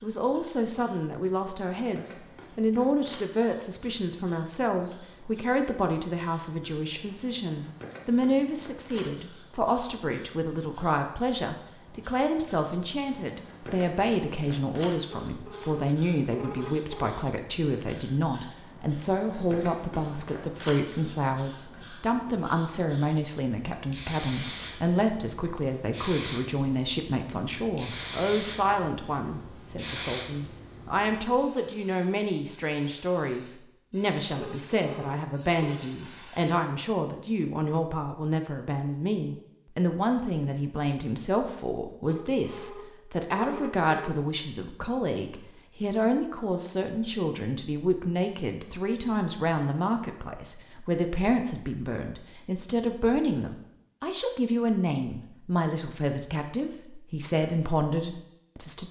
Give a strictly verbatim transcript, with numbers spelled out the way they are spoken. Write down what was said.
It was all so sudden that we lost our heads, and in order to divert suspicions from ourselves, we carried the body to the house of a Jewish physician. The manoeuvre succeeded, for Osterbridge, with a little cry of pleasure, declared himself enchanted. They obeyed occasional orders from him, for they knew they would be whipped by Claggett Chew if they did not, and so hauled up the baskets of fruits and flowers, dumped them unceremoniously in the captain's cabin, and left as quickly as they could to rejoin their shipmates on shore. "O Silent One," said the Sultan, "I am told that you know many strange stories. Never shall it be said that I have abandoned you, and I am sure that you, on your part, will never abandon me." And the one thing that he blamed himself for was this, that out of regard for the wishes of a colleague, he had only caused certain children to be whipped naked three times round the market-place where their parents had been burned, instead of burning them. "I shall give you a name, my little feathered captive," he said, and pondered. "It is to